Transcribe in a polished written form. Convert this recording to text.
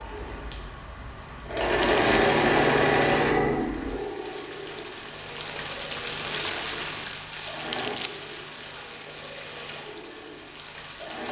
(no speech)